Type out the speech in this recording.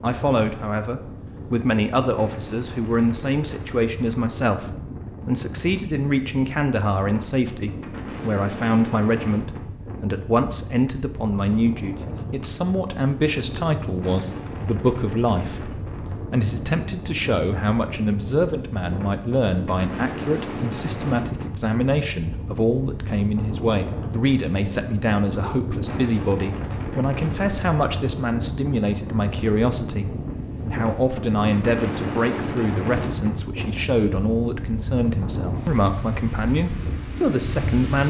I followed, however, with many other officers who were in the same situation as myself, and succeeded in reaching Kandahar in safety, where I found my regiment, and at once entered upon my new duties. Its somewhat ambitious title was The Book of Life, and it attempted to show how much an observant man might learn by an accurate and systematic examination of all that came in his way. The reader may set me down as a hopeless busybody, when I confess how much this man stimulated my curiosity, and how often I endeavoured to break through the reticence which he showed on all that concerned himself. Remarked my companion, "You're the second man